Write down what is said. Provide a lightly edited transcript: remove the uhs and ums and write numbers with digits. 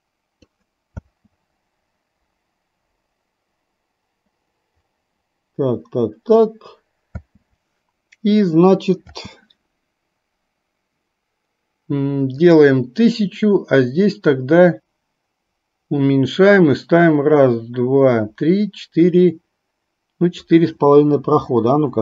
Так. И значит делаем 1000, а здесь тогда уменьшаем и ставим 1, 2, 3, 4, 4,5 прохода. А ну-ка.